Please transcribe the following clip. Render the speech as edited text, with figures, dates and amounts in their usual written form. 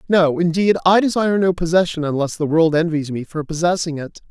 No, indeed, I desire no possession unless the world envies me for possessing it.